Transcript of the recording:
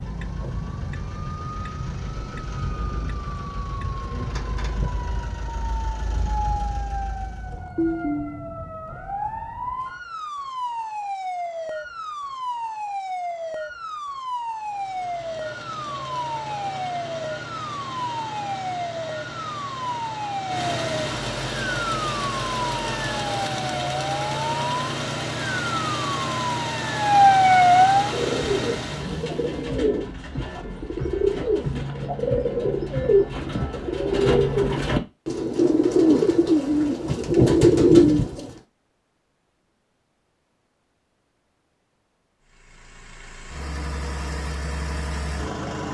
(no speech)